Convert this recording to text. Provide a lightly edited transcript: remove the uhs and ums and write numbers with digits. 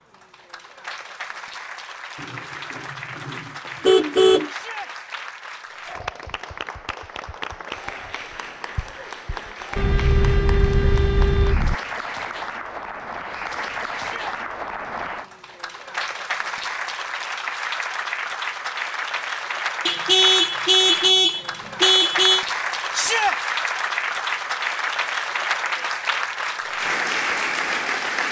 Shit!